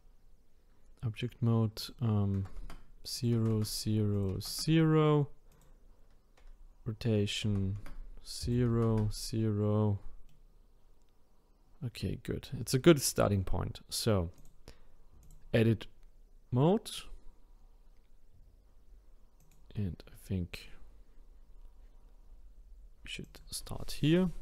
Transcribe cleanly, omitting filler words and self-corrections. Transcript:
Object mode 0, 0, 0. Rotation 0, 0. Okay, good. It's a good starting point. So edit mode. And I think we should start here.